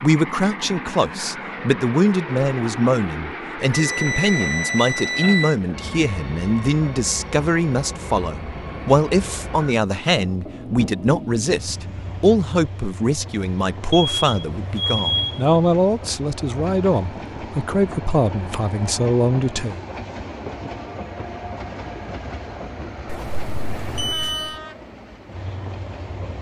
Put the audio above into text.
We were crouching close, but the wounded man was moaning, and his companions might at any moment hear him, and then discovery must follow. While if, on the other hand, we did not resist, all hope of rescuing my poor father would be gone. Now, my lords, let us ride on. I crave your pardon for having so long detained.